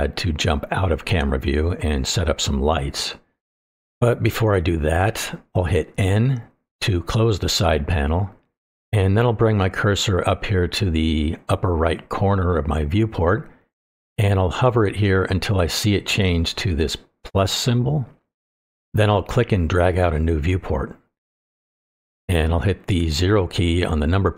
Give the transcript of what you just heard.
to jump out of camera view and set up some lights. But before I do that, I'll hit N to close the side panel, and then I'll bring my cursor up here to the upper right corner of my viewport, and I'll hover it here until I see it change to this plus symbol. Then I'll click and drag out a new viewport. And I'll hit the 0 key on the number